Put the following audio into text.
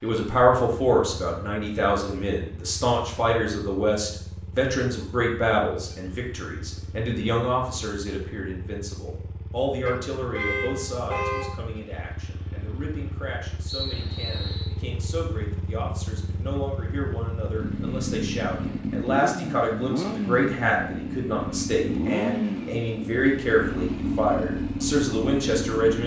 It was a powerful force, about 90,000 men, the staunch fighters of the West, veterans of great battles and victories, and to the young officers it appeared invincible. All the artillery of both sides was coming into action, and the ripping crash of so many cannon became so great that the officers could no longer hear one another unless they shouted. At last he caught a glimpse of the great hat that he could not mistake, and, aiming very carefully, he fired. Sirs of the Winchester regiment,